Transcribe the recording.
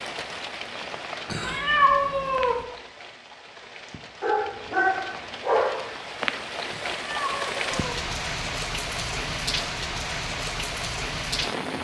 (no speech)